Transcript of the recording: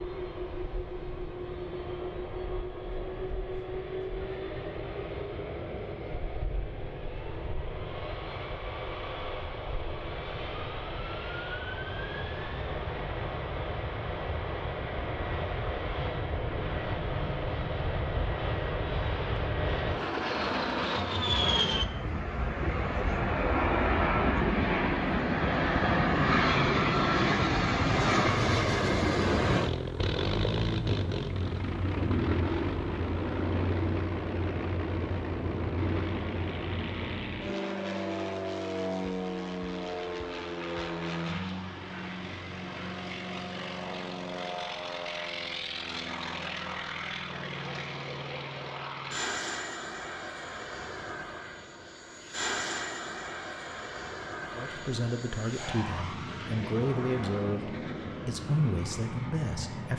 Presented the target to them and gravely observed, "It's only second best."